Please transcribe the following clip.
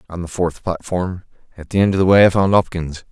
on the 4th platform. At the end of the way I found Hopkins.